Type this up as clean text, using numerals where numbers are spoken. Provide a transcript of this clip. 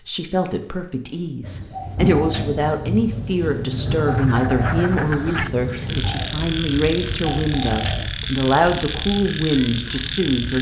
She felt at perfect ease, and it was without any fear of disturbing either him or Luther that she finally raised her window and allowed the cool wind to soothe her